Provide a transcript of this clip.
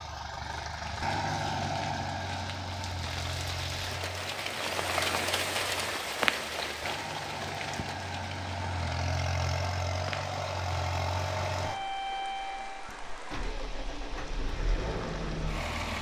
(no speech)